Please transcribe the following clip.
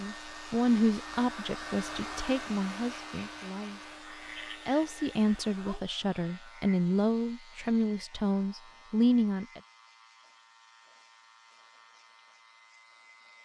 one whose object was to take my husband's life. Elsie answered with a shudder, and in low, tremulous tones, leaning on